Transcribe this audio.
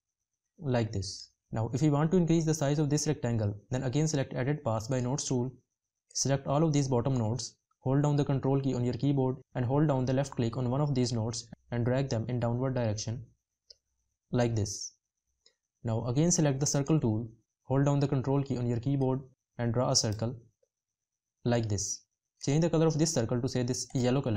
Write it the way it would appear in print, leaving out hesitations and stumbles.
like this. Now if we want to increase the size of this rectangle, then again select Edit Paths by Nodes tool, select all of these bottom nodes, hold down the Control key on your keyboard and hold down the left click on one of these nodes and drag them in downward direction like this. Now again select the Circle tool, hold down the Control key on your keyboard and draw a circle like this. Change the color of this circle to say this yellow color.